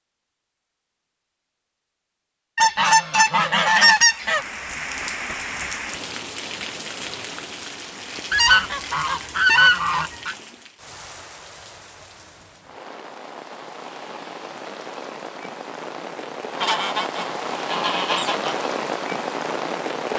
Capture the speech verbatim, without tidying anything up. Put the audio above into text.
(no speech)